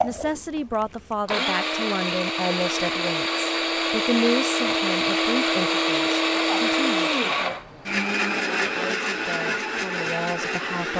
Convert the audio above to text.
Necessity brought the father back to London almost at once, but the news sent him a brief interval, continued to haunt him. Words of death on the walls of the half